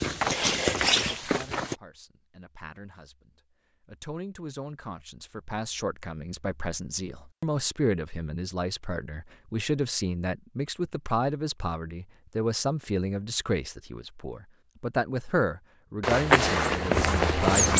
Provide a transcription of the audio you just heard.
He was a pattern parson and a pattern husband, atoning to his own conscience for past shortcomings by present zeal. In the most spirit of him and his life's partner, we should have seen that, mixed with the pride of his poverty, there was some feeling of disgrace that he was poor, but that with her, regarding his mother, there was neither pride